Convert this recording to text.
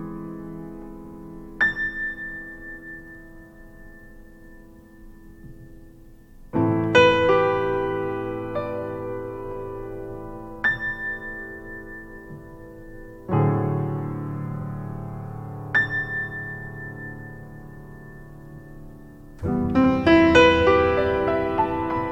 (no speech)